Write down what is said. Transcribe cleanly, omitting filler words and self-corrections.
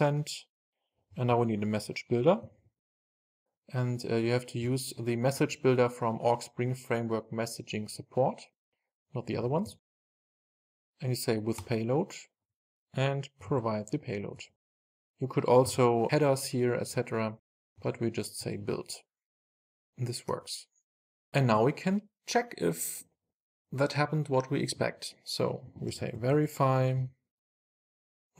send, and now we need a message builder. And you have to use the message builder from Org Spring Framework Messaging Support, not the other ones. And you say with payload and provide the payload. You could also headers here, etc., but we just say build. And this works. And now we can check if that happened what we expect. So we say verify